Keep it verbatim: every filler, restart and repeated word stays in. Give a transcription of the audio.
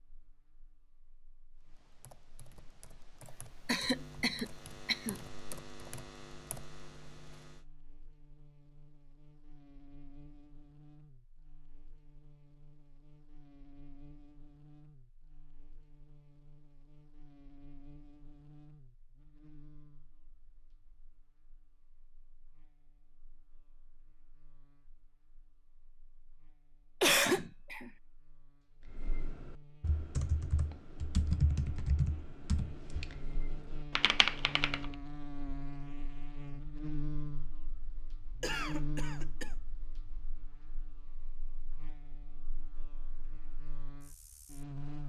(no speech)